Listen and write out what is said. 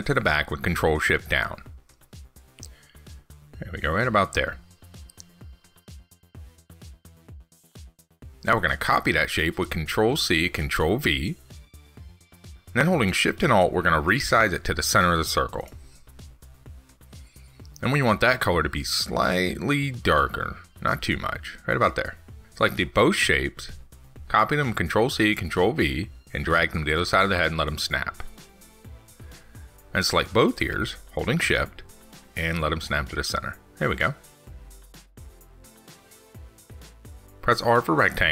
to the back with Control-Shift down. There we go, right about there. Now we're going to copy that shape with Control-C, Control-V. Then holding Shift and Alt, we're going to resize it to the center of the circle. And we want that color to be slightly darker, not too much, right about there. Select both shapes, copy them, Control-C, Control-V, and drag them to the other side of the head and let them snap. And select both ears, holding Shift, and let them snap to the center. There we go. Press R for rectangle.